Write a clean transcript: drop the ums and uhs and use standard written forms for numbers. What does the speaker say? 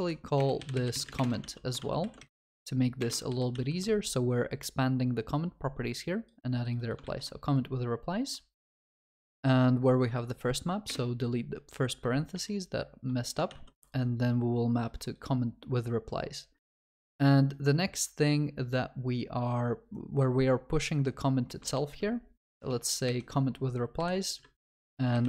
call this comment as well to make this a little bit easier. So we're expanding the comment properties here and adding the reply. So comment with the replies. And where we have the first map, so delete the first parentheses that messed up, and then we will map to comment with replies. And the next thing that where we are pushing the comment itself here, let's say comment with replies, and